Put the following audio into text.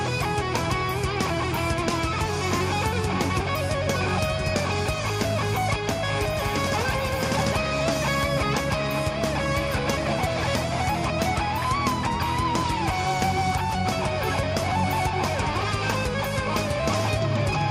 (no speech)